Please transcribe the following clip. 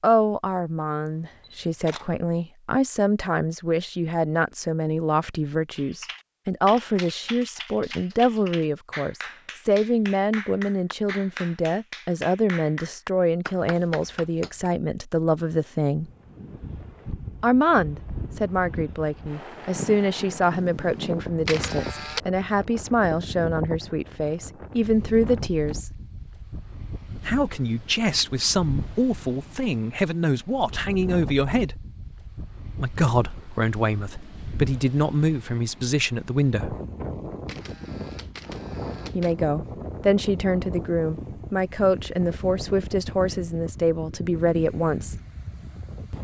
"Oh, Armand," she said quaintly, "I sometimes wish you had not so many lofty virtues. And all for the sheer sport and devilry, of course, saving men, women, and children from death, as other men destroy and kill animals for the excitement, the love of the thing." "Armand!" said Marguerite Blakeney, as soon as she saw him approaching from the distance, and a happy smile shone on her sweet face, even through the tears. "How can you jest with some awful thing, heaven knows what, hanging over your head?" "My God!" groaned Weymouth, but he did not move from his position at the window. "You may go." Then she turned to the groom. "My coach and the 4 swiftest horses in the stable, to be ready at once."